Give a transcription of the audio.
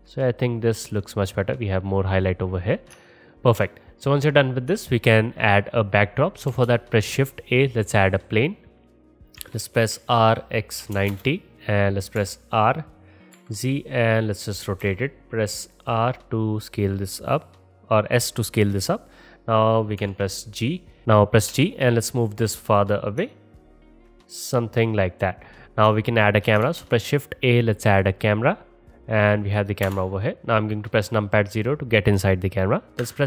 So I think this looks much better. We have more highlight over here. Perfect. So once you're done with this, we can add a backdrop. So for that, press Shift A. Let's add a plane. Let's press RX90 and let's press RZ and let's just rotate it. Press R to scale this up, or S to scale this up. Now we can press G. Now press G and let's move this farther away. Something like that. Now we can add a camera. So press Shift A. Let's add a camera. And we have the camera over here. Now I'm going to press numpad 0 to get inside the camera. Let's press